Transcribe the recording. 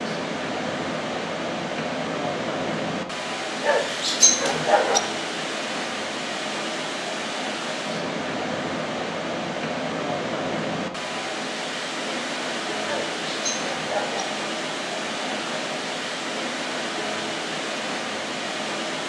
(no speech)